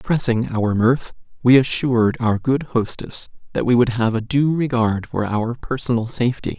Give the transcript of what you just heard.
Pressing our mirth, we assured our good hostess that we would have a due regard for our personal safety,